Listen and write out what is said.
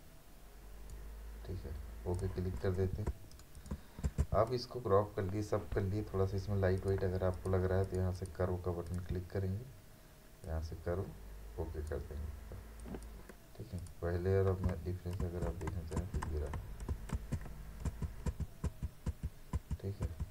ठीक है, okay click कर देते हैं। आप इसको क्रॉप कर लिए, सब कर लिए। थोड़ा सा इसमें लाइट वाइट अगर आपको लग रहा है तो यहाँ से कर्व का बटन क्लिक करेंगे, यहाँ से कर्व ओके कर देंगे। ठीक है, पहले और अब में डिफरेंस अगर आप देखना चाहें तो ये रहा। ठीक है,